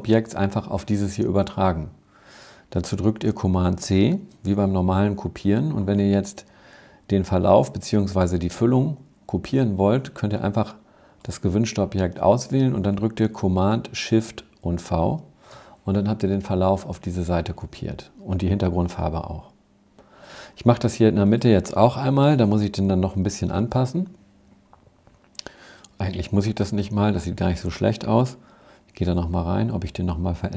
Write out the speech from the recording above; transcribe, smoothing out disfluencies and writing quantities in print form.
Objekt einfach auf dieses hier übertragen. Dazu drückt ihr Command-C, wie beim normalen Kopieren. Und wenn ihr jetzt den Verlauf bzw. die Füllung kopieren wollt, könnt ihr einfach das gewünschte Objekt auswählen und dann drückt ihr Command, Shift und V. Und dann habt ihr den Verlauf auf diese Seite kopiert und die Hintergrundfarbe auch. Ich mache das hier in der Mitte jetzt auch einmal, da muss ich den dann noch ein bisschen anpassen. Eigentlich muss ich das nicht mal, das sieht gar nicht so schlecht aus. Ich gehe da nochmal rein, ob ich den nochmal verändere.